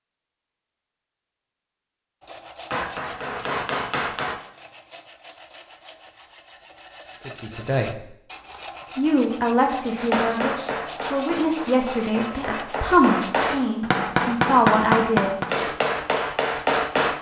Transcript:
Today. You, Alexis Lyuborovitch, who witnessed yesterday that pummeled Spain and saw what I did.